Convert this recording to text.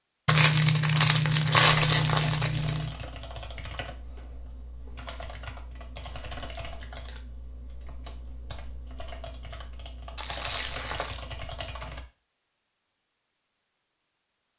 (no speech)